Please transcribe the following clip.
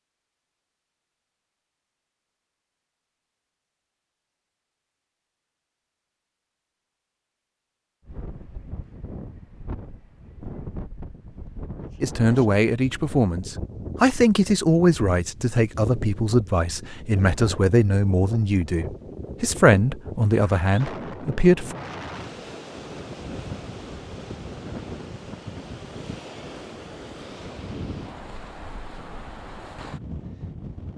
Is turned away at each performance. I think it is always right to take other people's advice in matters where they know more than you do. His friend, on the other hand, appeared